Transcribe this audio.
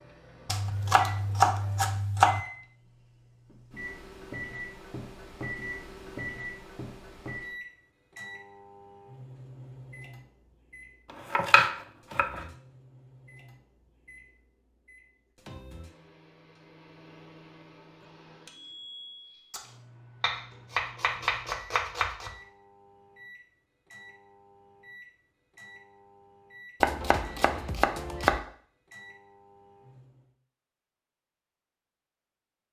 (no speech)